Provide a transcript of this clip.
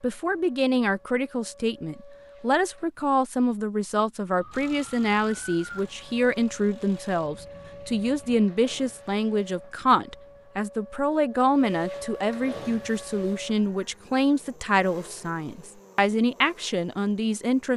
Before beginning our critical statement, let us recall some of the results of our previous analyses which here intrude themselves, to use the ambitious language of Kant as the prolegomena to every future solution which claims the title of science. As any action on these interests